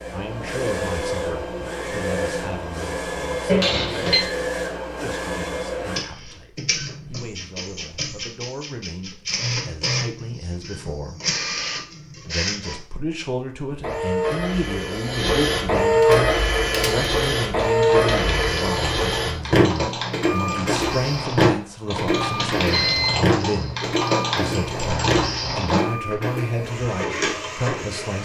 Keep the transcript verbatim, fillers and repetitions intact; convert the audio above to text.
I am sure Lord Supper will let us have a moment. Just leave us and contemplate. He waited a little, but the door remained shut as tightly as before. Then he just put his shoulder to it, and immediately the rope began to cut directly into the window. The monkey sprang from thence for the fox in his head, and in, as though to fire, and when I turned my head to the right, cut a slice